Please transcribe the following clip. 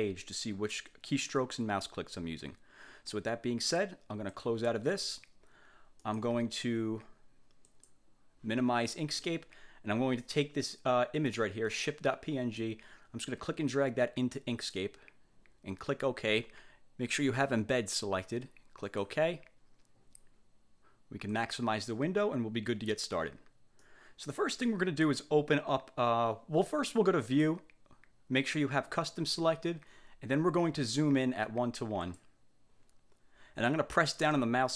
page to see which keystrokes and mouse clicks I'm using. So with that being said, I'm going to close out of this. I'm going to minimize Inkscape, and I'm going to take this image right here, ship.png. I'm just going to click and drag that into Inkscape and click OK. Make sure you have embed selected. Click OK. We can maximize the window and we'll be good to get started. So the first thing we're going to do is open up, first we'll go to View, make sure you have Custom selected, and then we're going to zoom in at 1:1. And I'm going to press down on the mouse